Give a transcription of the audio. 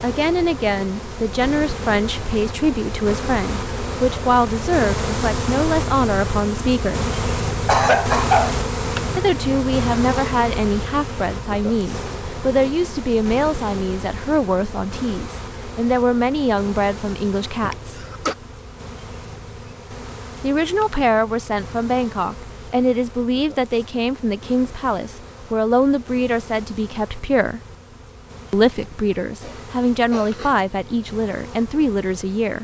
Again and again, the generous French pays tribute to his friend, which, while deserved, reflects no less honour upon the speaker. Hitherto we have never had any half-bred Siamese, but there used to be a male Siamese at Herworth on Tees, and there were many young bred from English cats. The original pair were sent from Bangkok, and it is believed that they came from the King's Palace, where alone the breed are said to be kept pure. Prolific breeders, having generally 5 at each litter, and 3 litters a year.